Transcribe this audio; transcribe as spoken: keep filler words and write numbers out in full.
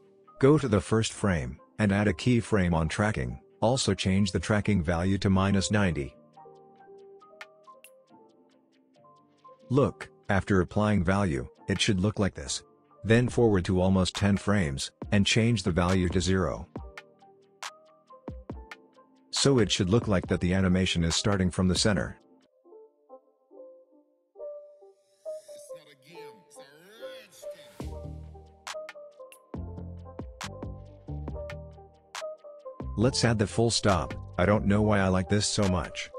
Go to the first frame, and add a keyframe on tracking, also change the tracking value to minus ninety. Look, after applying value, it should look like this. Then forward to almost ten frames, and change the value to zero. So it should look like that the animation is starting from the center. Let's add the full stop. I don't know why I like this so much.